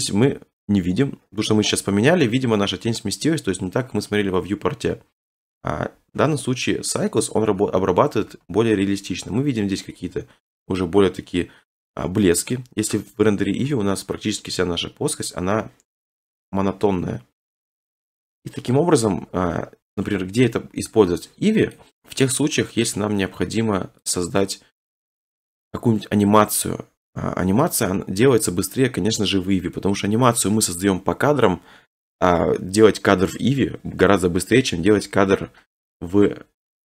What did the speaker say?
мы не видим, потому что мы сейчас поменяли, видимо, наша тень сместилась, то есть не так, как мы смотрели во viewport. А в данном случае Cycles, он обрабатывает более реалистично. Мы видим здесь какие-то уже более такие блески. Если в рендере Eevee у нас практически вся наша плоскость, она монотонная. И таким образом, например, где это использовать Eevee? В тех случаях, если нам необходимо создать какую-нибудь анимацию. Анимация делается быстрее, конечно же, в Eevee, потому что анимацию мы создаем по кадрам, а делать кадр в Eevee гораздо быстрее, чем делать кадр в